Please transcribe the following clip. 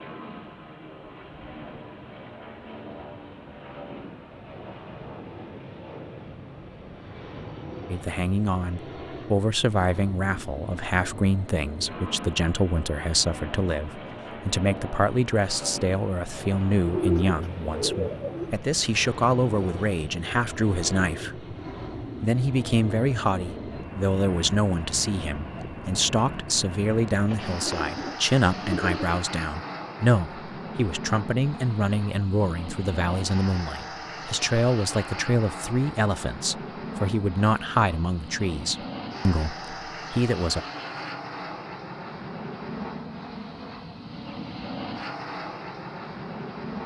The hanging on, over-surviving raffle of half-green things which the gentle winter has suffered to live, and to make the partly dressed stale earth feel new and young once more. At this he shook all over with rage and half drew his knife. Then he became very haughty, though there was no one to see him, and stalked severely down the hillside, chin up and eyebrows down. No, he was trumpeting and running and roaring through the valleys in the moonlight. His trail was like the trail of 3 elephants, for he would not hide among the trees. He that was a